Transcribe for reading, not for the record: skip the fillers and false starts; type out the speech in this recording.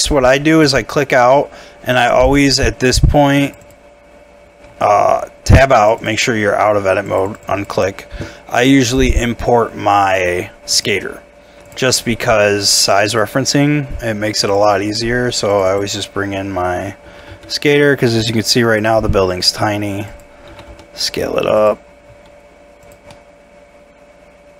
So what I do is I click out, and I always at this point tab out, make sure you're out of edit mode, unclick. I usually import my skater just because size referencing, it makes it a lot easier. So I always just bring in my skater, because as you can see right now the building's tiny. Scale it up.